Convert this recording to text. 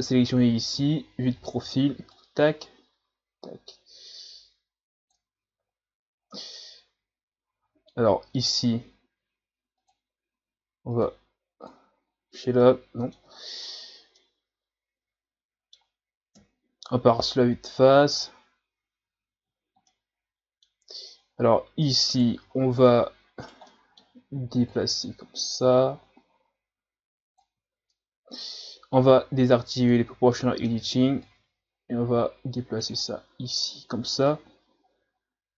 sélectionner ici, vue de profil, tac, tac. Alors ici, on va chez là, non. On part sur la vue de face. Alors ici, on va déplacer comme ça. On va désactiver les proportional editing et on va déplacer ça ici comme ça.